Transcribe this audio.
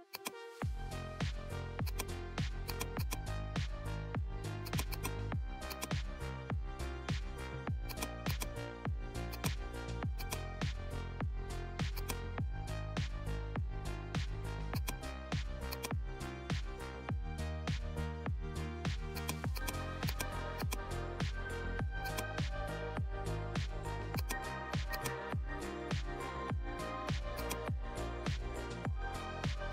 (no speech)